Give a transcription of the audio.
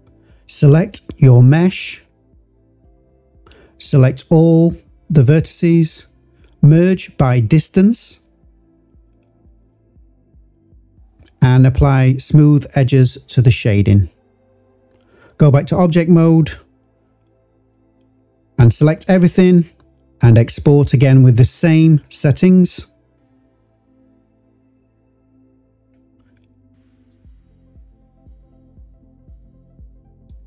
Select your mesh, select all the vertices, merge by distance, and apply smooth edges to the shading. Go back to object mode and select everything and export again with the same settings.